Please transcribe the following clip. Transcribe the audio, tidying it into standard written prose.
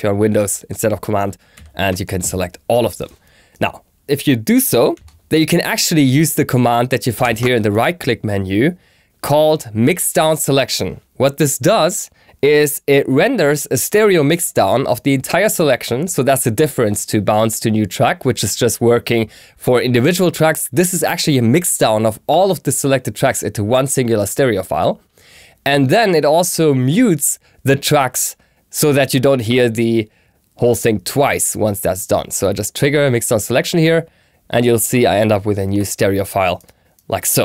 if you're on Windows instead of Command, and you can select all of them. Now, if you do so, then you can actually use the command that you find here in the right-click menu called mixdown selection. What this does is it renders a stereo mixdown of the entire selection. So that's the difference to bounce to new track, which is just working for individual tracks. This is actually a mixdown of all of the selected tracks into one singular stereo file. And then it also mutes the tracks so that you don't hear the whole thing twice once that's done. So I just trigger a mixdown selection here, and you'll see I end up with a new stereo file like so.